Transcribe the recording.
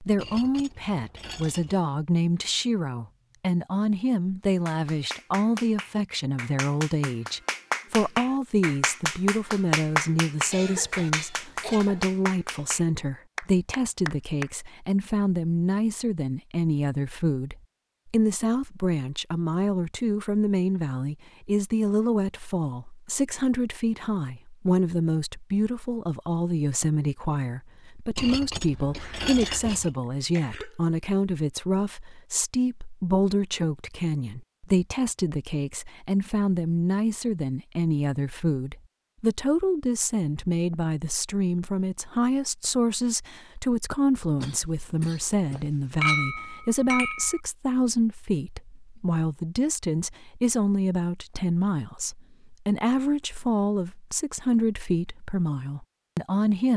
Their only pet was a dog named Shiro, and on him they lavished all the affection of their old age. For all these, the beautiful meadows near the Soda Springs form a delightful center. They tested the cakes and found them nicer than any other food. In the South Branch, a mile or two from the main valley, is the Illilouette Fall, 600 feet high, one of the most beautiful of all the Yosemite Choir, but to most people inaccessible as yet on account of its rough, steep, boulder-choked canyon. They tested the cakes and found them nicer than any other food. The total descent made by the stream from its highest sources to its confluence with the Merced in the valley is about 6,000 feet, while the distance is only about 10 miles, an average fall of 600 feet per mile. And on him